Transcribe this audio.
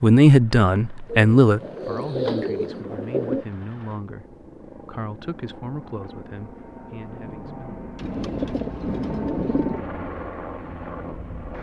When they had done, and Lilith, for all his entreaties, would remain with him no longer, Carl took his former clothes with him, and having spent